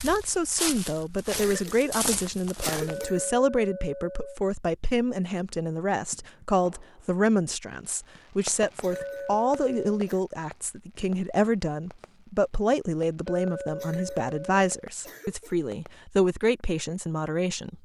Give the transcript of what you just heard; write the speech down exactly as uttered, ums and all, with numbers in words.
Not so soon, though, but that there was a great opposition in the Parliament to a celebrated paper put forth by Pym and Hampden and the rest, called the Remonstrance, which set forth all the illegal acts that the king had ever done, but politely laid the blame of them on his bad advisers, with freely, though with great patience and moderation.